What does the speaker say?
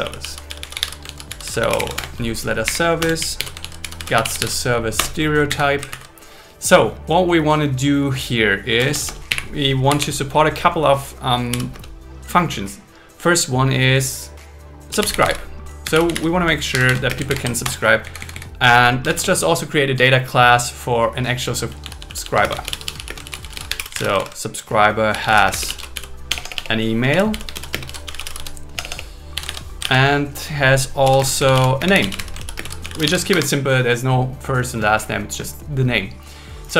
service. So newsletter service, gets the service stereotype. So what we want to do here is we want to support a couple of functions. First one is subscribe. So we want to make sure that people can subscribe, and let's just also create a data class for an actual subscriber. So subscriber has an email and has also a name. We just keep it simple. There's no first and last name, it's just the name. So